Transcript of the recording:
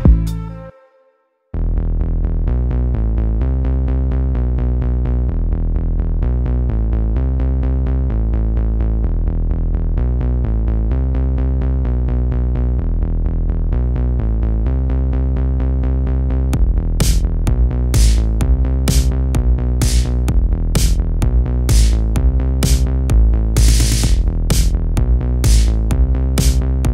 (no speech)